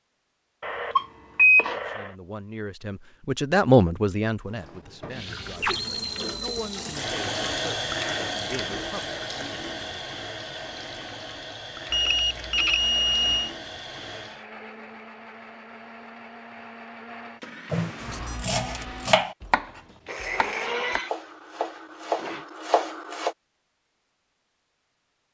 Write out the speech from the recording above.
The one nearest him, which at that moment was the Antoinette with the Spaniard guard. No one can